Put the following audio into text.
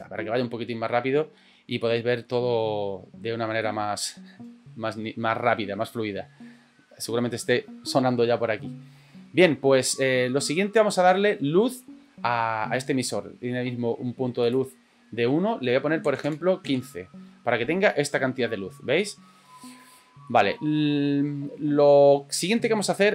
para que vaya un poquitín más rápido y podáis ver todo de una manera más rápida, más fluida. Seguramente esté sonando ya por aquí. Bien, pues lo siguiente, vamos a darle luz a este emisor. Tiene mismo un punto de luz de 1, le voy a poner por ejemplo 15, para que tenga esta cantidad de luz, ¿veis? Vale, lo siguiente que vamos a hacer